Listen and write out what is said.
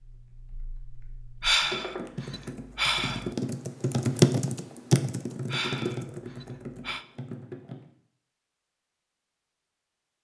(no speech)